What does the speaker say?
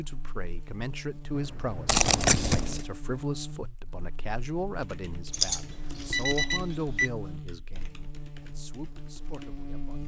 to prey commensurate to his prowess, might set a frivolous foot upon a casual rabbit in his path, so Hondo Bill and his gang had swooped sportively upon